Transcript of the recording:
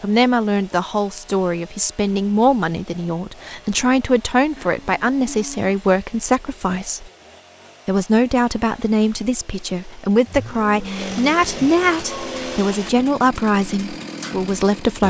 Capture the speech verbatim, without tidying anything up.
From them I learned the whole story of his spending more money than he ought, and trying to atone for it by unnecessary work and sacrifice. There was no doubt about the name to this picture, and with the cry, "Nat! Nat!" there was a general uprising. Will was left afloat.